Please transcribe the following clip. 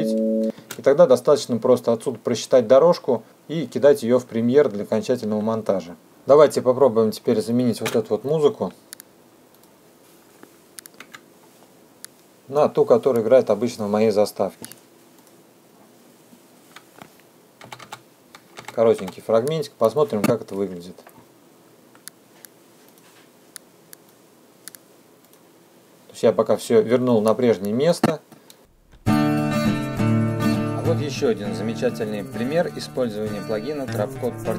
И тогда достаточно просто отсюда просчитать дорожку и кидать ее в Premiere для окончательного монтажа. Давайте попробуем теперь заменить вот эту вот музыку на ту, которая играет обычно в моей заставке. Коротенький фрагментик, посмотрим, как это выглядит. То есть я пока все вернул на прежнее место. А вот еще один замечательный пример использования плагина TrapCode Partition.